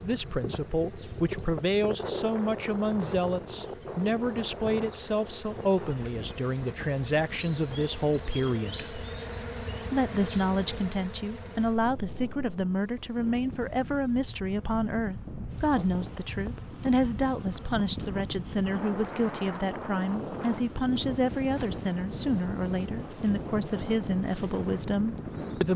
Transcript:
This principle, which prevails so much among zealots, never displayed itself so openly as during the transactions of this whole period. Let this knowledge content you, and allow the secret of the murder to remain forever a mystery upon earth. God knows the truth, and has doubtless punished the wretched sinner who was guilty of that crime, as he punishes every other sinner, sooner or later, in the course of his ineffable wisdom.